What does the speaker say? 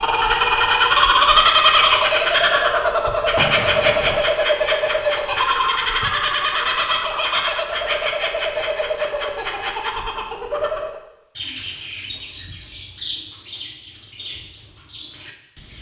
(no speech)